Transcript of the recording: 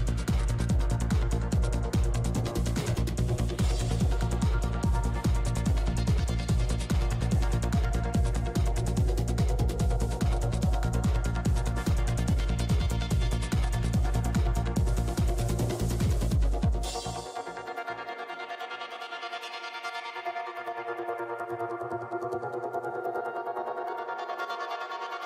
(no speech)